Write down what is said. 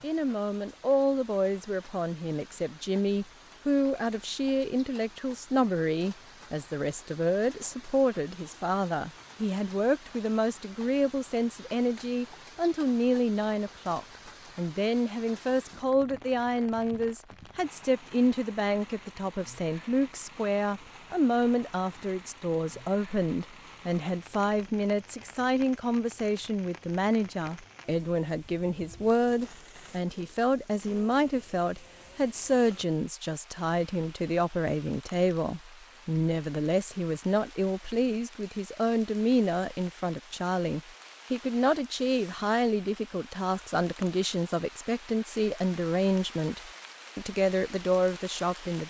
In a moment all the boys were upon him, except Jimmie, who, out of sheer intellectual snobbery, as the rest averred, supported his father. He had worked with a most agreeable sense of energy until nearly 9 o'clock, and then, having first called at the ironmonger's, had stepped into the bank at the top of St. Luke's Square a moment after its doors opened, and had 5 minutes' exciting conversation with the manager. Edwin had given his word, and he felt as he might have felt had surgeons just tied him to the operating table. Nevertheless, he was not ill-pleased with his own demeanour in front of Charlie. He could not achieve highly difficult tasks under conditions of expectancy and derangement. Together at the door of the shop in the